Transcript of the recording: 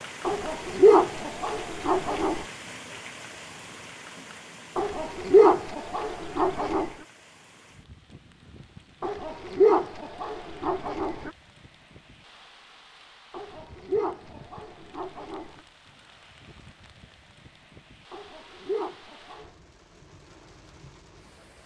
(no speech)